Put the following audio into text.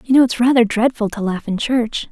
You know, it's rather dreadful to laugh in church.